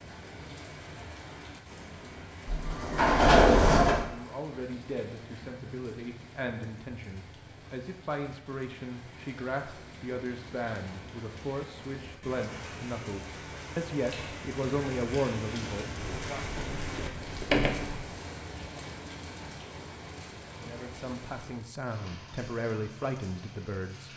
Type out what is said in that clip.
Already dead to sensibility and intention. As if by inspiration, she grasped the other's band with a force which clenched knuckles. As yet, it was only a warning of evil. Whenever some passing sound temporarily frightened the birds,